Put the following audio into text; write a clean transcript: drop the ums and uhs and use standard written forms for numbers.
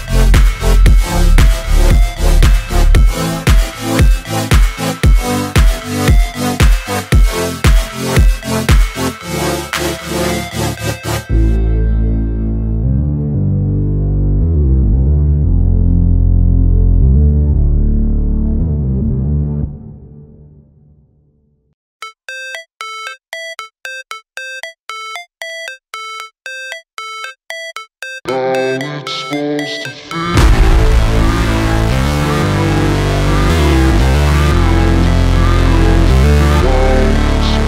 (no speech)